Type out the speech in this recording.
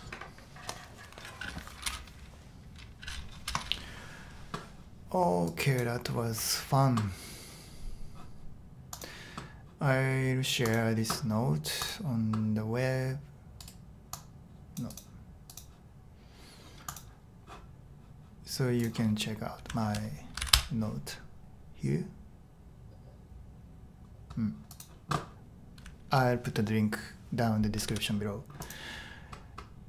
Okay, that was fun. I'll share this note on the web. No. So you can check out my note here. I'll put a link down in the description below.